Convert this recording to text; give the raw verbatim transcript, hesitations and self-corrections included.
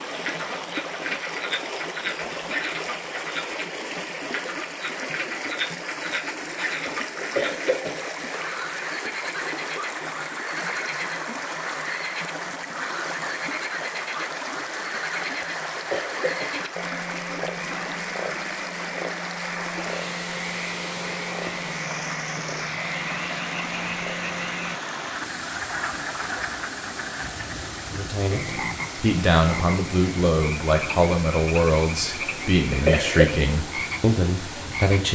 Retain it. Beat down upon the blue globe like hollow metal worlds, beaten and shrieking. England, having